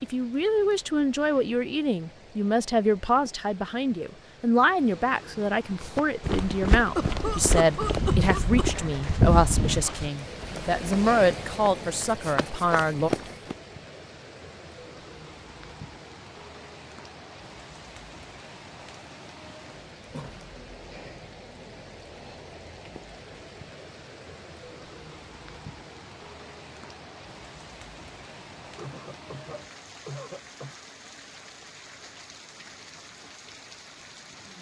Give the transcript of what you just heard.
If you really wish to enjoy what you are eating, you must have your paws tied behind you and lie on your back so that I can pour it into your mouth. He said, "It hath reached me, O auspicious king, that Zumurrud called for succor upon our Lord."